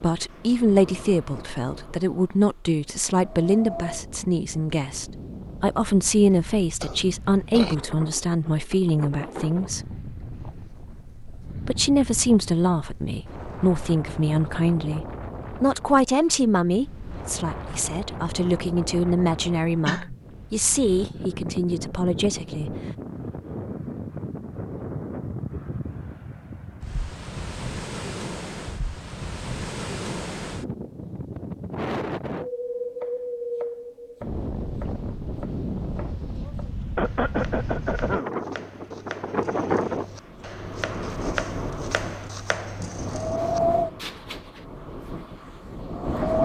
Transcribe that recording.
But even Lady Theobald felt that it would not do to slight Belinda Bassett's niece and guest. I often see in her face that she is unable to understand my feeling about things. But she never seems to laugh at me, nor think of me unkindly. "Not quite empty, Mummy," Slightly said, after looking into an imaginary mug. "You see," he continued apologetically,